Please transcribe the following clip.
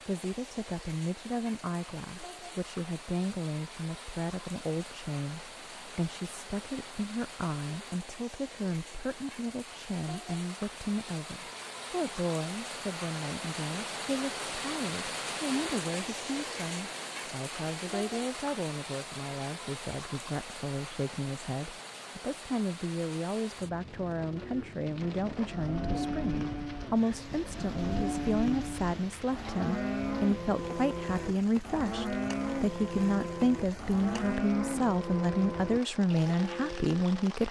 Rosita took up a midget of an eyeglass, which she had dangling from the thread of an old chain, and she stuck it in her eye and tilted her impertinent little chin and looked him over. "Poor boy," said one nightingale, "he looks tired. I wonder where he came from." "I've caused a great deal of trouble in the course of my life," he said, regretfully shaking his head. "At this time of the year we always go back to our own country, and we don't return until spring." Almost instantly his feeling of sadness left him, and he felt quite happy and refreshed, that he could not think of being happy himself and letting others remain unhappy when he could